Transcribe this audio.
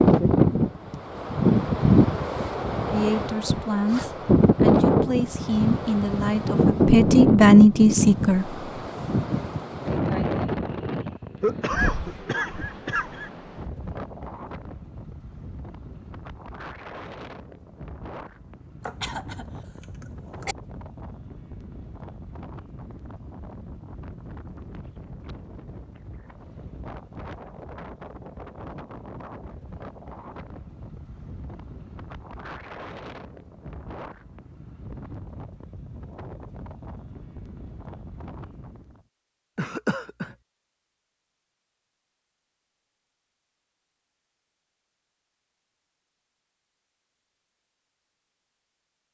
Creator's plans, and you place him in the light of a petty vanity seeker.